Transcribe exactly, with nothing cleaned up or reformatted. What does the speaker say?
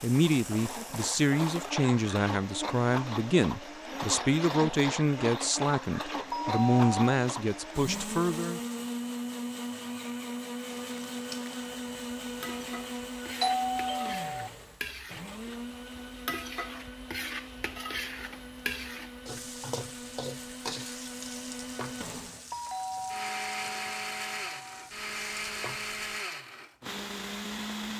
Immediately, the series of changes I have described begin. The speed of rotation gets slackened. The moon's mass gets pushed further.